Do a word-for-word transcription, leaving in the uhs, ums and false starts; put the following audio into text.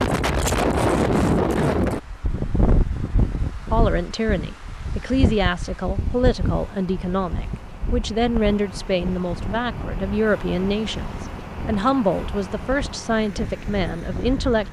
Tolerant tyranny, ecclesiastical, political, and economic, which then rendered Spain the most backward of European nations, and Humboldt was the first scientific man of intellect